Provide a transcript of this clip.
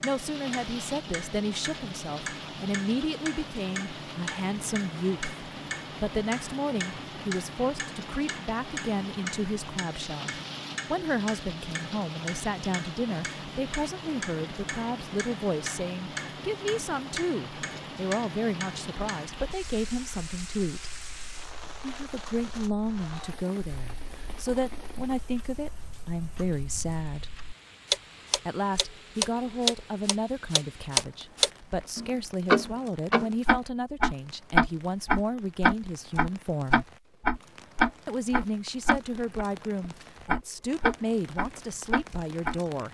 No sooner had he said this than he shook himself and immediately became a handsome youth. But the next morning he was forced to creep back again into his crab shell. When her husband came home and they sat down to dinner, they presently heard the crab's little voice saying, "Give me some too." They were all very much surprised, but they gave him something to eat. "I have a great longing to go there, so that when I think of it, I am very sad." At last he got a hold of another kind of cabbage, but scarcely had swallowed it when he felt another change, and he once more regained his human form. It was evening. She said to her bridegroom, "That stupid maid wants to sleep by your door."